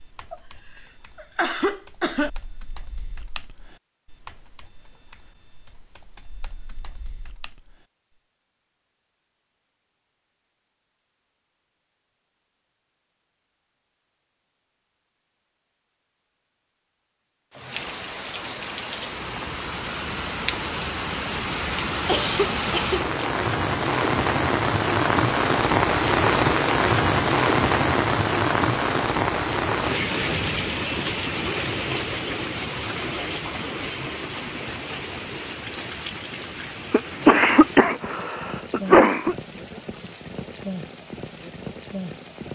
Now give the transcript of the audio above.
Yeah. Yeah.